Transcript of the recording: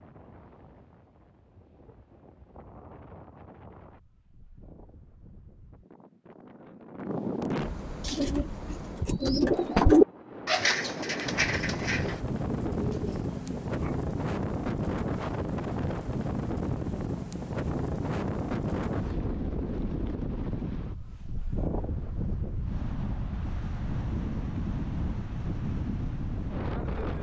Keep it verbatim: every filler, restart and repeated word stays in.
(no speech)